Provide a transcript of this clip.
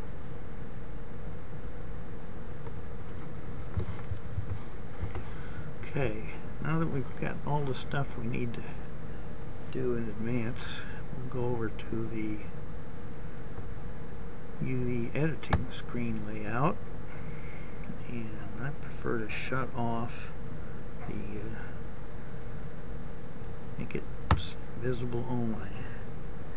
Okay, now that we've got all the stuff we need to do in advance, we'll go over to the UV editing screen layout, and I prefer to shut off the make it visible only.